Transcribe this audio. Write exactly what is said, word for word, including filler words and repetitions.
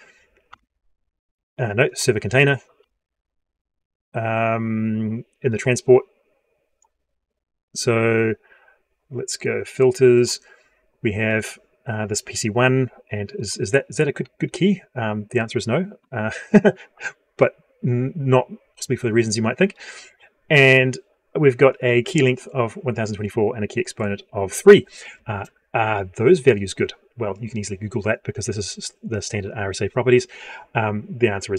Uh, no, server container. Um, in the transport. So let's go filters. We have uh, this P C one, and is, is that is that a good good key? Um, the answer is no, uh, but n not possibly for the reasons you might think. And we've got a key length of one thousand twenty-four and a key exponent of three. Uh, are those values good? Well, you can easily Google that because this is the standard R S A properties. Um, the answer is